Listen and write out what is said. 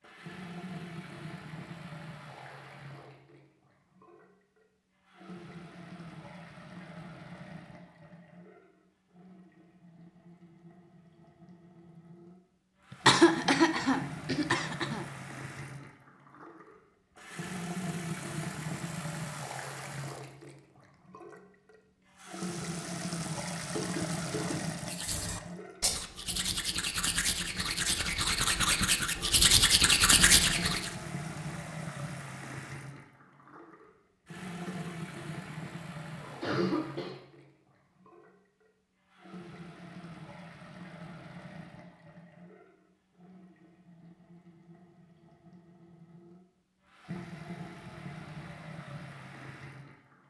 (no speech)